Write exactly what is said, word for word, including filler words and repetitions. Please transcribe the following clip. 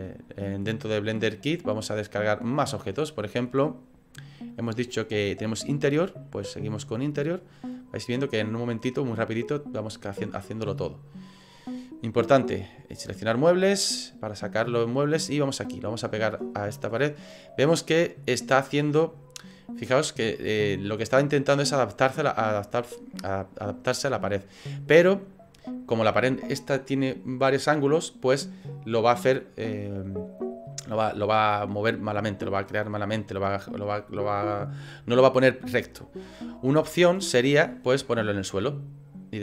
eh, dentro de Blender Kit vamos a descargar más objetos. Por ejemplo, hemos dicho que tenemos interior, pues seguimos con interior. Vais viendo que en un momentito, muy rapidito, vamos haciéndolo todo. Importante, seleccionar muebles para sacarlo en muebles y vamos aquí, lo vamos a pegar a esta pared. Vemos que está haciendo, fijaos que eh, lo que está intentando es adaptarse a, la, adaptar, a, adaptarse a la pared. Pero como la pared esta tiene varios ángulos, pues lo va a hacer, eh, lo, va, lo va a mover malamente, lo va a crear malamente, lo va, lo va, lo va, no lo va a poner recto. Una opción sería pues ponerlo en el suelo.